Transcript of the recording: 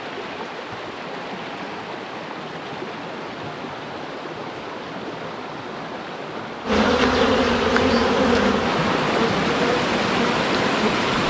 (no speech)